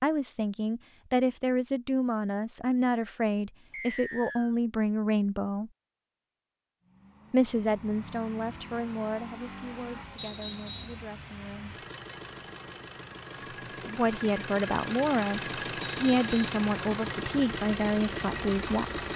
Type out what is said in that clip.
I was thinking that if there is a doom on us, I'm not afraid if it will only bring a rainbow." Mrs. Edmonstone left her and Laura to have a few words together and went to the dressing room. What he had heard about Laura, he had been somewhat over-fatigued by various hot days' walks.